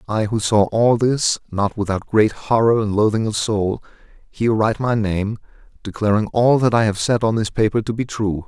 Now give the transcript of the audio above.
I who saw all this, not without great horror and loathing of soul, here write my name, declaring all that I have said on this paper to be true.